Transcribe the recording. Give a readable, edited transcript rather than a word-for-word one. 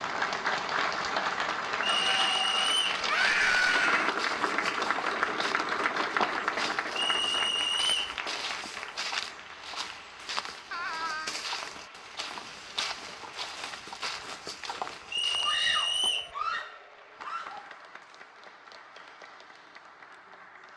(no speech)